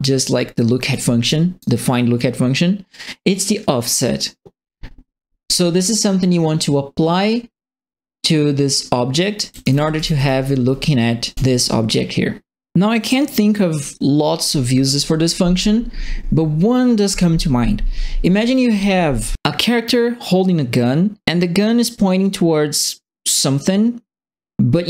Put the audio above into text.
just like the lookahead function, the find lookahead function. It's the offset. So this is something you want to apply to this object in order to have it looking at this object here. Now I can't think of lots of uses for this function, but one does come to mind. Imagine you have a character holding a gun and the gun is pointing towards something, but